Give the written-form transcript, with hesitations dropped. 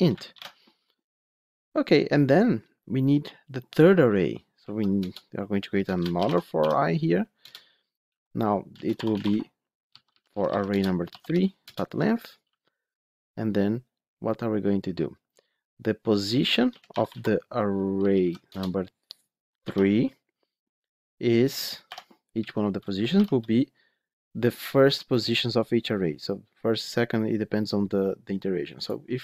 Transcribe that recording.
int. Okay, and then we need the third array. So we are going to create another for I here. Now it will be for array number 3.length. And then what are we going to do? The position of the array number 3 is, each one of the positions will be the first positions of each array. So first, second, it depends on the iteration. So if